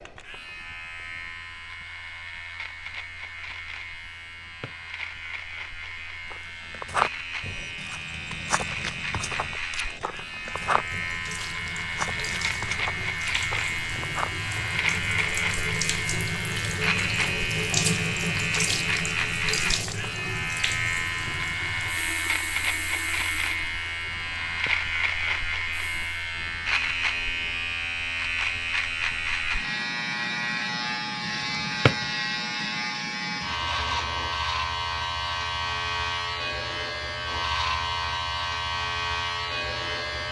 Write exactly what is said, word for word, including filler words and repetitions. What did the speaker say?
(no speech)